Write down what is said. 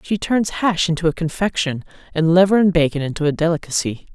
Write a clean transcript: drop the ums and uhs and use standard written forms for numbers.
She turns hash into a confection and liver and bacon into a delicacy.